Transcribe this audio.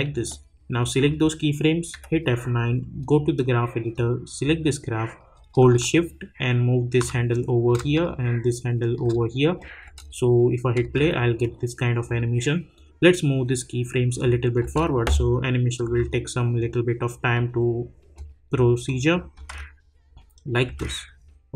like this. Now select those keyframes, hit F9, go to the graph editor, select this graph, hold shift and move this handle over here and this handle over here. So if I hit play, I'll get this kind of animation. Let's move these keyframes a little bit forward, so animation will take some little bit of time to procedure like this.